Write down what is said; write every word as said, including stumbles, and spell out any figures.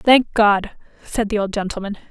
"Thank God," said the old gentleman.